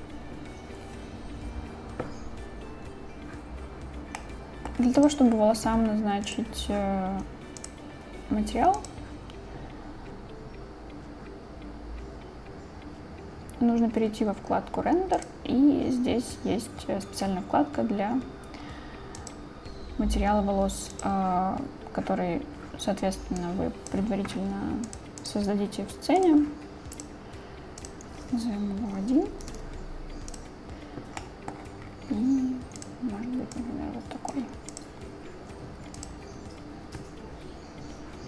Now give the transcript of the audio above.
Для того, чтобы волосам назначить материал, нужно перейти во вкладку «Рендер», и здесь есть специальная вкладка для материала волос, который, соответственно, вы предварительно создадите в сцене. Назовем его 1. И, может быть, например, вот такой.